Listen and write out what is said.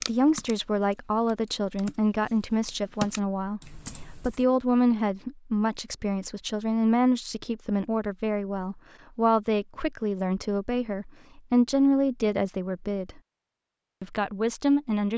The youngsters were like all other children, and got into mischief once in a while, but the old woman had much experience with children, and managed to keep them in order very well, while they quickly learned to obey her, and generally did as they were bid. "You've got wisdom and understanding,"